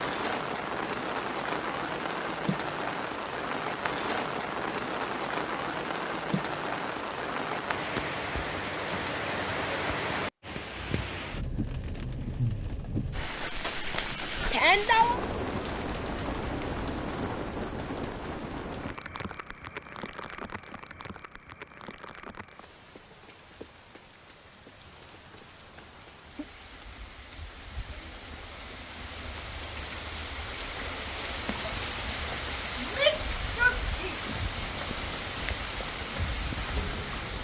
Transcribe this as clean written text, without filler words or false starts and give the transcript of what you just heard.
(no speech)